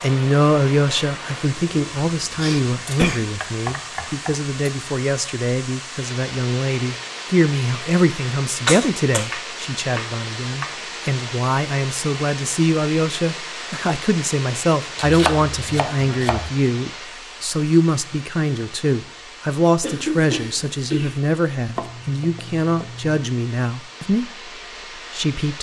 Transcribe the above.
And you know, Alyosha, I've been thinking all this time you were angry with me because of the day before yesterday, because of that young lady. Hear me how everything comes together today, she chatted on again. And why I am so glad to see you, Alyosha? I couldn't say myself. I don't want to feel angry with you, so you must be kinder too. I've lost a treasure such as you have never had, and you cannot judge me now. Me? She peeped